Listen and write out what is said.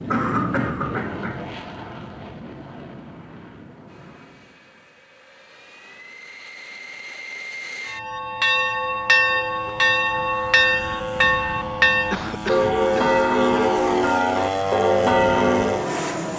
(no speech)